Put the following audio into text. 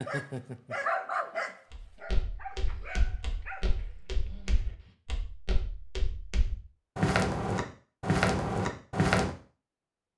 (no speech)